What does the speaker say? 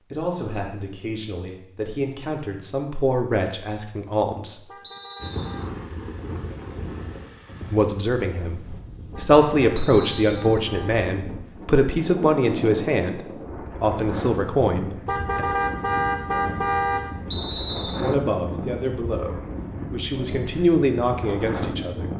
It also happened occasionally that he encountered some poor wretch asking alms, was observing him, stealthily approached the unfortunate man, put a piece of money into his hand, often a silver coin, one above, the other below, which he was continually knocking against each other.